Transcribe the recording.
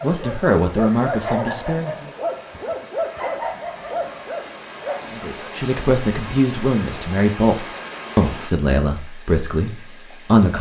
was to her what the remark of some despair. Should express a confused willingness to marry both. "Oh," said Layla, briskly. "On the